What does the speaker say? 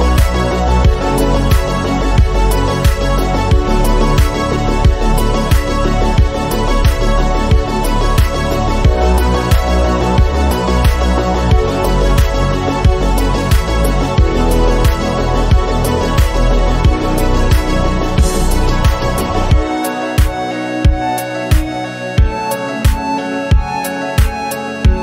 (no speech)